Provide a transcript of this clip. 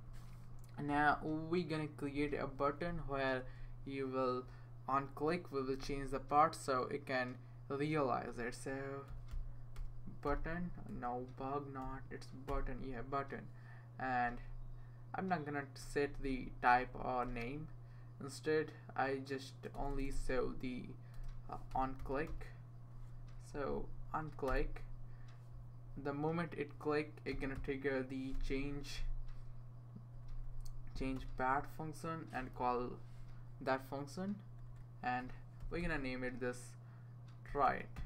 Now we're gonna create a button where you will on click we will change the part so it can realize it. So button, no bug, not, it's button, yeah, button. And I'm not gonna set the type or name, instead I just only show the on click. So on click, the moment it click, it's gonna trigger the change part function and call that function, and we're gonna name it this try it.